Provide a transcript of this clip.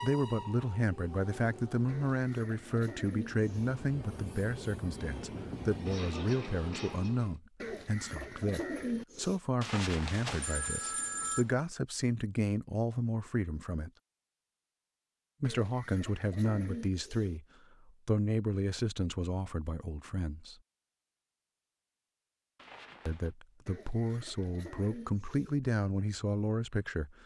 They were but little hampered by the fact that the memoranda referred to betrayed nothing but the bare circumstance that Laura's real parents were unknown, and stopped there. So far from being hampered by this, the gossip seemed to gain all the more freedom from it. Mr. Hawkins would have none but these three, though neighborly assistance was offered by old friends. That the poor soul broke completely down when he saw Laura's picture,